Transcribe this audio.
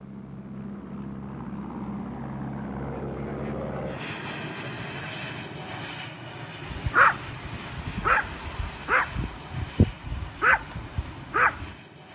(no speech)